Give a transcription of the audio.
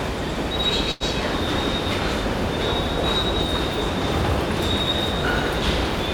(no speech)